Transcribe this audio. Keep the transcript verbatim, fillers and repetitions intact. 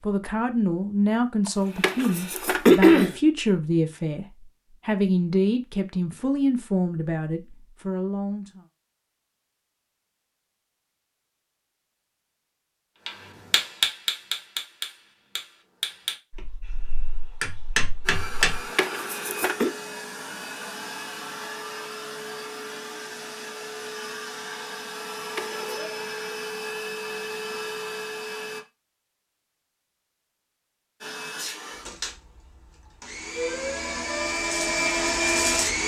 for the cardinal now consulted him about the future of the affair, having indeed kept him fully informed about it for a long time.